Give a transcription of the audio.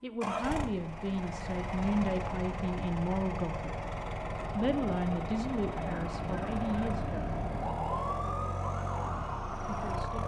It would hardly have been a safe noonday plaything in moral Gothic, let alone the dissolute Paris of 80 years ago.